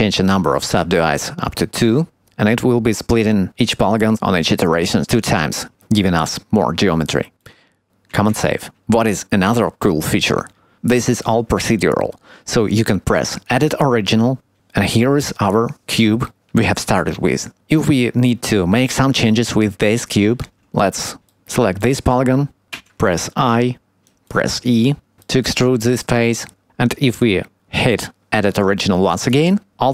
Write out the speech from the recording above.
change the number of subdivides up to 2, and it will be splitting each polygon on each iteration 2 times, giving us more geometry. Command save. What is another cool feature? This is all procedural, so you can press Edit Original, and here is our cube we have started with. If we need to make some changes with this cube, let's select this polygon, press I, press E to extrude this face, and if we hit Edit Original once again,